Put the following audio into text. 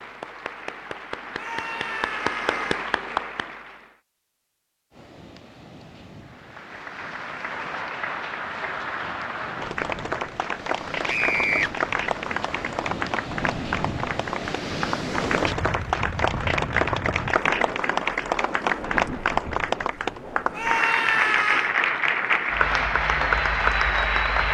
(no speech)